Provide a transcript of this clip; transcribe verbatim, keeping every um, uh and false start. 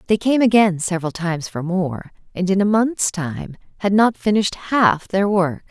They came again several times for more, and in a month's time had not finished half their work.